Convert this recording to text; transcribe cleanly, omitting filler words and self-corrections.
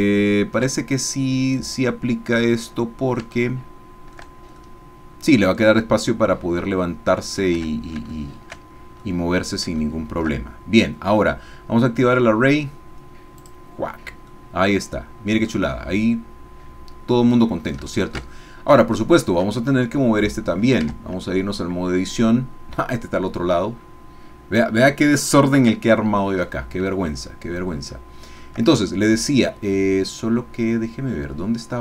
Parece que sí aplica esto porque sí, le va a quedar espacio para poder levantarse y moverse sin ningún problema. Bien, ahora vamos a activar el array. ¡Cuac! Ahí está. Mire qué chulada. Ahí todo el mundo contento, ¿cierto? Ahora, por supuesto, vamos a tener que mover este también. Vamos a irnos al modo edición. Este está al otro lado. Vea qué desorden el que he armado yo acá. Qué vergüenza, qué vergüenza. Entonces, le decía, solo que déjeme ver, ¿dónde está?